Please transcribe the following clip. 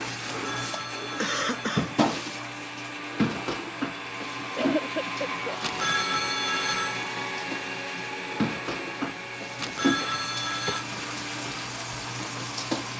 (no speech)